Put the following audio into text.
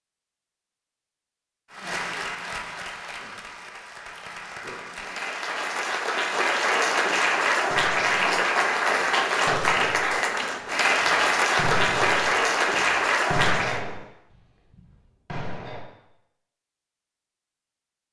(no speech)